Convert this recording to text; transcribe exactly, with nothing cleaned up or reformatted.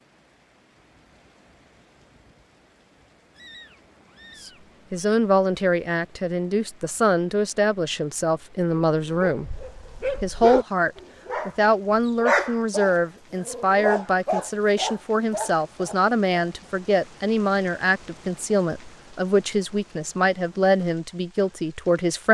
His involuntary act had induced the son to establish himself in the mother's room. His whole heart, without one lurking reserve, inspired by consideration for himself, was not a man to forget any minor act of concealment of which his weakness might have led him to be guilty toward his friend.